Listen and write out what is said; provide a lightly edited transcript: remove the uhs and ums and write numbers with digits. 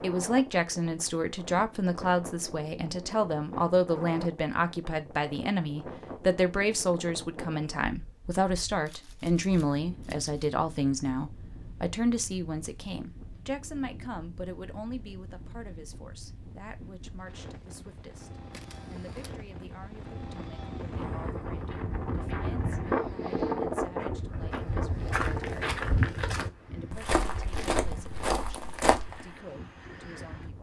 It was like Jackson and Stuart to drop from the clouds this way and to tell them, although the land had been occupied by the enemy, that their brave soldiers would come in time. Without a start, and dreamily, as I did all things now, I turned to see whence it came. Jackson might come, but it would only be with a part of his force, that which marched the swiftest, and the victory of the Army of the Potomac would be all the grander. Defiance, pride, and savage delight in his military, and depression would take the place of courage, decode to his own people.